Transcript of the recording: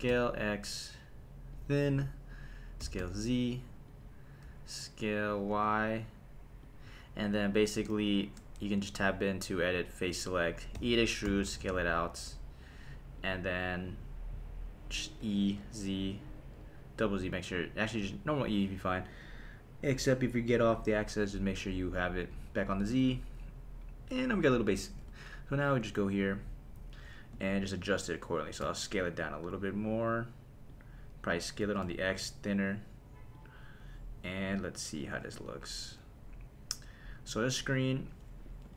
scale x thin, scale z, scale y, and then basically you can just tap into edit, face select, E to extrude, scale it out, and then just E, Z, double Z, make sure, actually just normal E would be fine, except if you get off the axis, just make sure you have it back on the Z, and then we got a little base. So now we just go here and just adjust it accordingly. So I'll scale it down a little bit more, probably scale it on the X thinner, and let's see how this looks. So this screen,